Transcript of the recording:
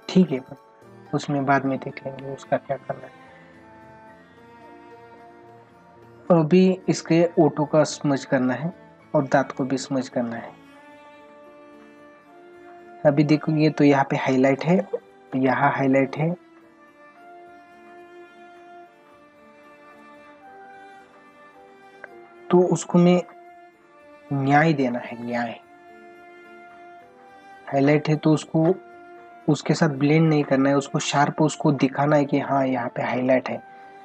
ठीक है, उसमें बाद में देख लेंगे उसका क्या करना है। और अभी इसके ओटो का स्मज करना है और दांत को भी स्मज करना है। अभी देखोगे तो यहाँ पे हाईलाइट है, यहाँ हाईलाइट है, तो उसको में न्याय देना है। न्याय हाईलाइट है तो उसको उसके साथ ब्लेंड नहीं करना है, उसको शार्प उसको दिखाना है कि हाँ यहाँ पे हाईलाइट है।